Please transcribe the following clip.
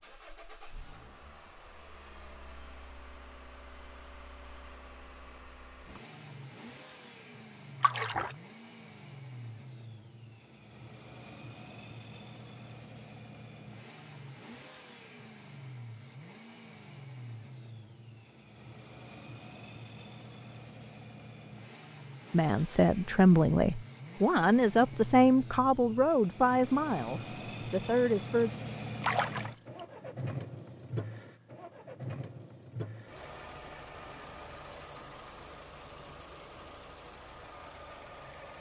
Man said tremblingly. One is up the same cobbled road 5 miles. The third is further.